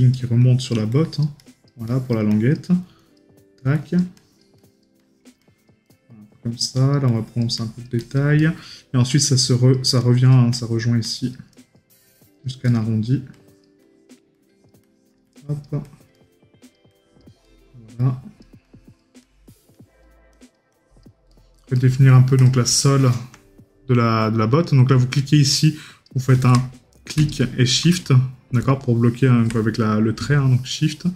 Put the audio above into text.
qui remonte sur la botte. Voilà pour la languette. Tac. Comme ça, là on va prononcer un peu de détail. Et ensuite ça revient, hein, ça rejoint ici. Jusqu'à un arrondi. Hop. Voilà. On va définir un peu donc la sole de la botte. Donc là vous cliquez ici, vous faites un clic et shift, d'accord, pour bloquer hein, avec le trait, hein, donc shift.